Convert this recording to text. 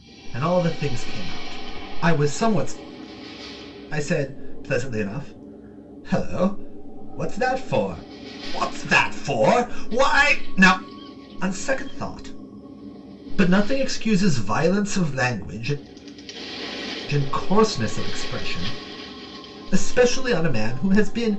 and all the things came out. I was somewhat... I said, pleasantly enough, "Hello, what's that for?" "What's that for? Why..." Now, on second thought, but nothing excuses violence of language and coarseness of expression, especially on a man who has been